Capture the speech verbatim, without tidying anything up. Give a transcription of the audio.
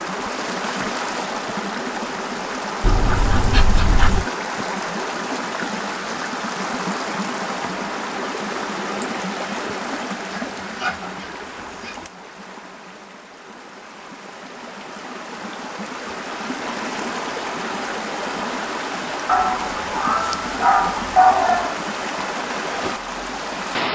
(no speech)